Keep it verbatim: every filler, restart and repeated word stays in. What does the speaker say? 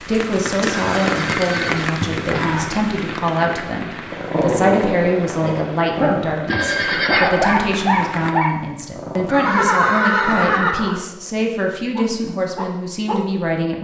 Dick was so sad and cold and wretched that he was tempted to call out to them. The sight of Harry was like a light in the darkness, but the temptation was gone in an instant. In front he saw only quiet and peace, save for a few distant horsemen who seemed to be riding at